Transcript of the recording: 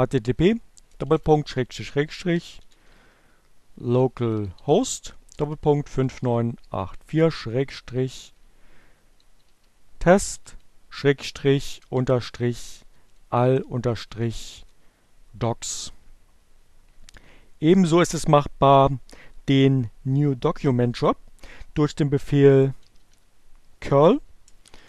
http://localhost //test_all_docs. Ebenso ist es machbar, den New Document Job durch den Befehl curl